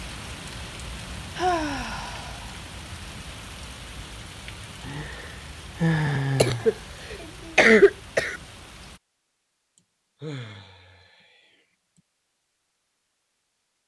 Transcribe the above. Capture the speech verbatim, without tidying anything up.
(no speech)